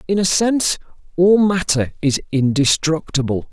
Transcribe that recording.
In a sense, all matter is indestructible.